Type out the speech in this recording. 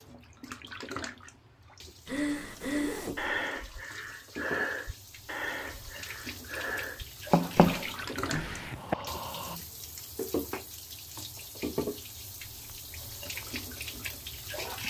(no speech)